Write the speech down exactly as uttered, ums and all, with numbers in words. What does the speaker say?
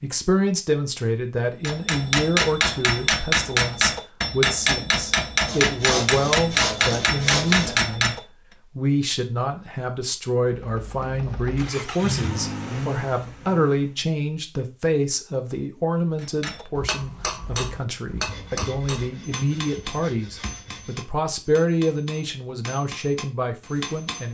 Experience demonstrated that in a year or two pestilence would cease. It were well that in the meantime we should not have destroyed our fine breeds of horses, or have utterly changed the face of the ornamented portion of the country, like only the immediate parties. But the prosperity of the nation was now shaken by frequent and